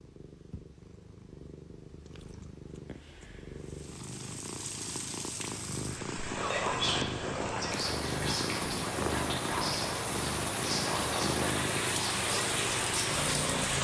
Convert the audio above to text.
(no speech)